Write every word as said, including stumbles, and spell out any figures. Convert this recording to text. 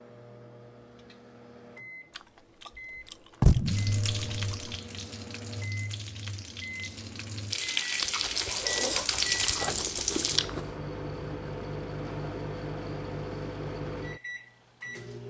(no speech)